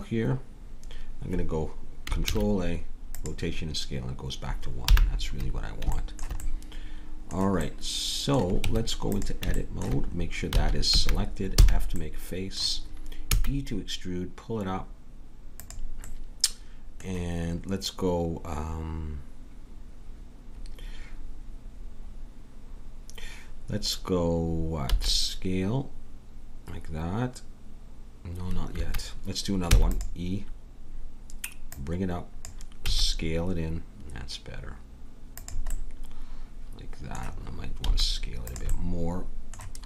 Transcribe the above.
here. I'm going to go Control A, rotation and scale, and it goes back to 1. That's really what I want. Alright, so let's go into edit mode. Make sure that is selected. F to make a face. E to extrude. Pull it up. And let's go what? Scale. Like that. No, not yet. Let's do another one. E. Bring it up. Scale it in. That's better. Like that. I might want to scale it a bit more.